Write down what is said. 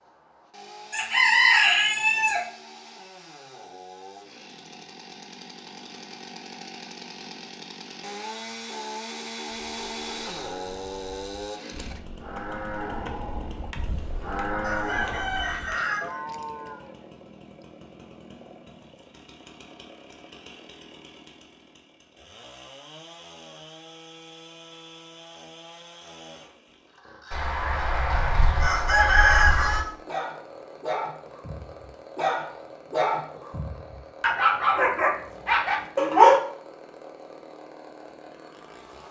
(no speech)